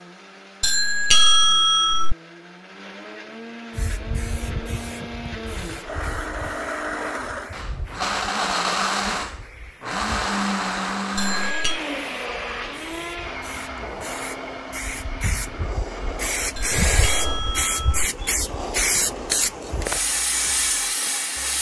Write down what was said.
(no speech)